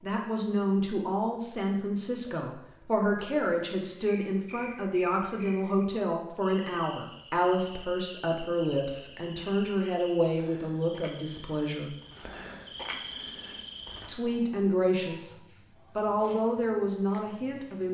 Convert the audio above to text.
That was known to all San Francisco, for her carriage had stood in front of the Occidental Hotel for an hour. Alice pursed up her lips and turned her head away with a look of displeasure. Sweet and gracious, but although there was not a hint of